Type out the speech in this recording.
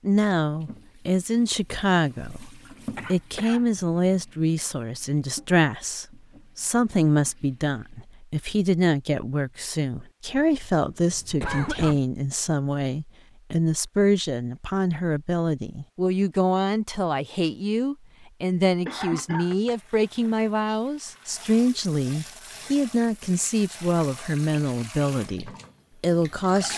Now, as in Chicago, it came as a last resource in distress. Something must be done if he did not get work soon. Carrie felt this to contain in some way an aspersion upon her ability. Will you go on till I hate you, and then accuse me of breaking my vows? Strangely, he had not conceived well of her mental ability. It'll cost